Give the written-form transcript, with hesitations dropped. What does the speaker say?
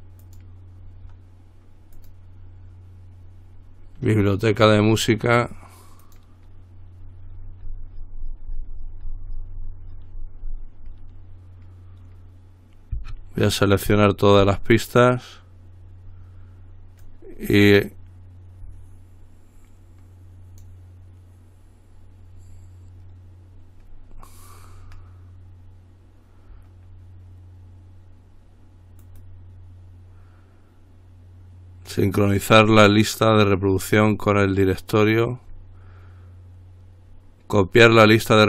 Biblioteca de música. Voy a seleccionar todas las pistas y sincronizar la lista de reproducción con el directorio, copiar la lista de